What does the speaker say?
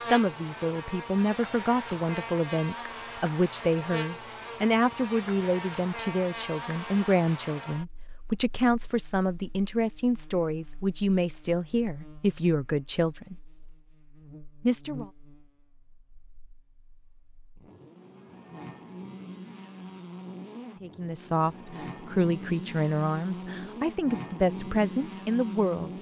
Some of these little people never forgot the wonderful events of which they heard, and afterward related them to their children and grandchildren, which accounts for some of the interesting stories which you may still hear if you are good children. Mr. Ross. Taking the soft, curly creature in her arms, I think it's the best present in the world.